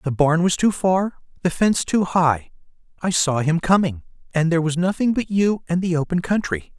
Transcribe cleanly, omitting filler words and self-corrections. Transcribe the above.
The barn was too far, the fence too high. I saw him coming, and there was nothing but you and the open country.